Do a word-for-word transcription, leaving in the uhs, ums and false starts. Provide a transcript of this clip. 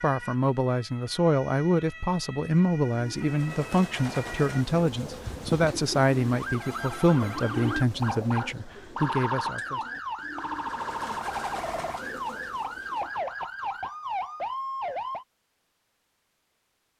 Far from mobilizing the soil, I would, if possible, immobilize even the functions of pure intelligence, so that society might be the fulfillment of the intentions of nature, who gave us our first...